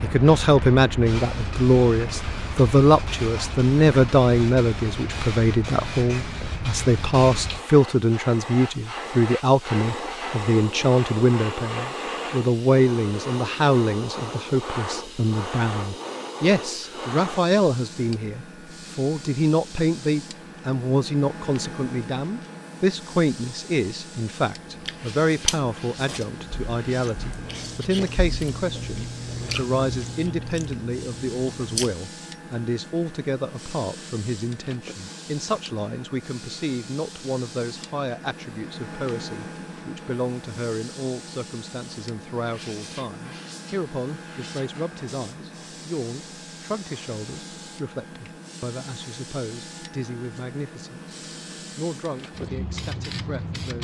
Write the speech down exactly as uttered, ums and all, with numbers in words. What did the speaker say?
He could not help imagining that the glorious, the voluptuous, the never-dying melodies which pervaded that hall, as they passed, filtered and transmuted through the alchemy of the enchanted window pane, were the wailings and the howlings of the hopeless and the damned. Yes, Raphael has been here, for did he not paint the, and was he not consequently damned? This quaintness is, in fact, a very powerful adjunct to ideality, but in the case in question, it arises independently of the author's will, and is altogether apart from his intention. In such lines we can perceive not one of those higher attributes of poesy which belong to her in all circumstances and throughout all time. Hereupon his Grace rubbed his eyes, yawned, shrugged his shoulders, reflected, whether, as you suppose, dizzy with magnificence, nor drunk for the ecstatic breath of those